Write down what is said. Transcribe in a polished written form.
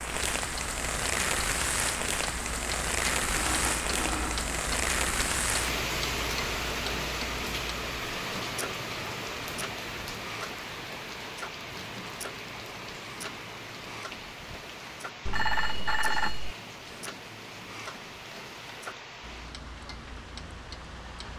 (no speech)